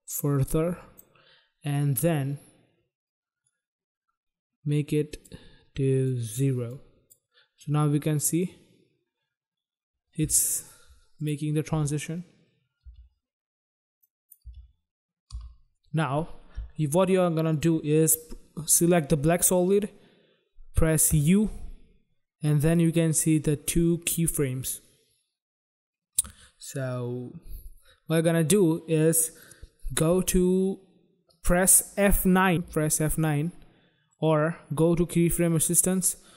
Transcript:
further and then make it to 0. So now we can see it's making the transition. Now what you are gonna do is select the black solid, press U, and then you can see the 2 keyframes. So what you're gonna do is go to press F9 or go to keyframe assistance